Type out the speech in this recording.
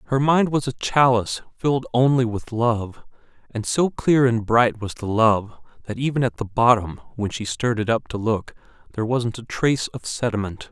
Her mind was a chalice filled only with love, and so clear and bright was the love that even at the bottom, when she stirred it up to look, there wasn't a trace of sediment.